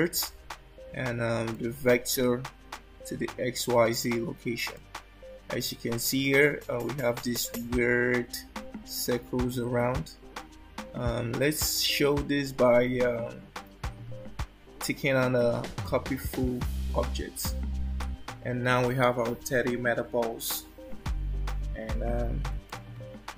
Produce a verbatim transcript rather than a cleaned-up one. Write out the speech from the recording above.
and um, the vector to the X Y Z location. As you can see here, uh, we have these weird circles around. Um, let's show this by um, taking on a copy full object, and now we have our thirty metaballs, and um,